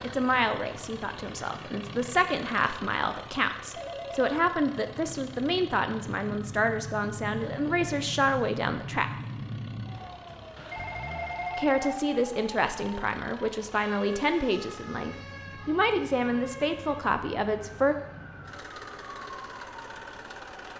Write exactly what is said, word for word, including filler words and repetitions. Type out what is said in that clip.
It's a mile race, he thought to himself, and it's the second half mile that counts. So it happened that this was the main thought in his mind when the starter's gong sounded and the racers shot away down the track. Care to see this interesting primer, which was finally ten pages in length, you might examine this faithful copy of its fir-